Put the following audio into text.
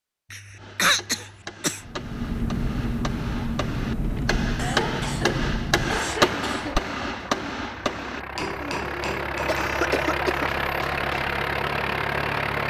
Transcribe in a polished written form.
(no speech)